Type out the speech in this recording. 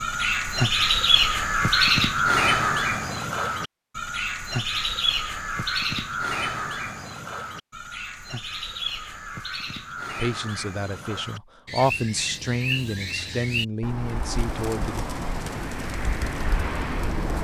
Patience of that official, often strained and extending leniency toward the